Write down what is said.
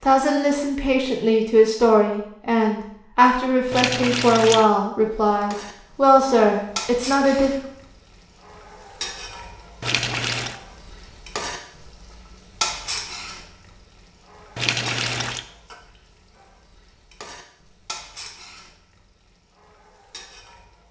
Tarzan listened patiently to his story and, after reflecting for a while, replied, "Well, sir, it's not a